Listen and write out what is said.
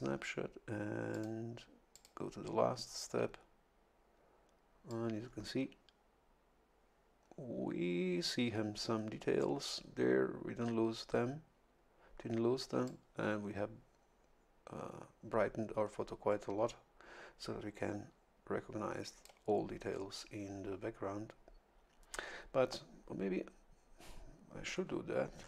snapshot and go to the last step. And as you can see, we see some details there. We didn't lose them, and we have brightened our photo quite a lot so that we can recognize all details in the background. But maybe I should do that.